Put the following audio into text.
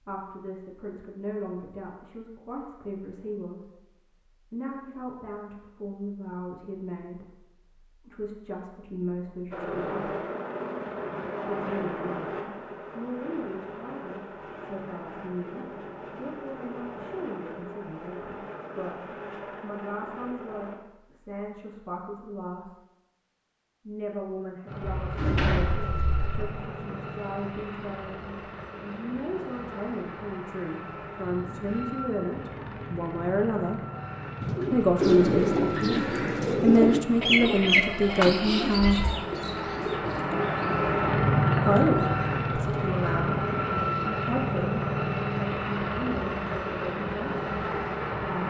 After this the Prince could no longer doubt that she was quite as clever as he was, and now he felt bound to perform the vow that he had made, which was just what he most wished to do. It was only midnight, and although he was hardly, so far as he knew, capable enough to surely consider daylight, but "My glass runs low, the sand shall sparkle to the last." Never woman had loved so great, so passionate desire of being together again, and he knows my tale will hold true, for I'm determined to learn it, one way or another. They got on as best they could, and managed to make a living out of their goat and cow. "Oh," said he aloud, "you have then